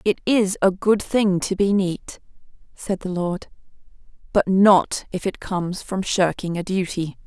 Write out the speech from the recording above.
"It is a good thing to be neat," said the Lord, "but not if it comes from shirking a duty."